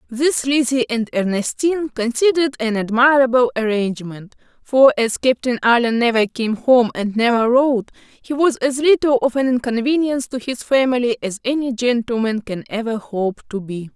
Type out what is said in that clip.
This Lizzie and Ernestine considered an admirable arrangement, for as Captain Allen never came home and never wrote, he was as little of an inconvenience to his family as any gentleman can ever hope to be.